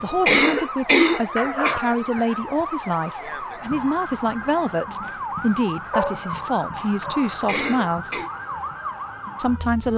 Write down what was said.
The horse panted with him as though he had carried a lady all his life, and his mouth is like velvet. Indeed, that is his fault. He is too soft-mouthed. Sometimes a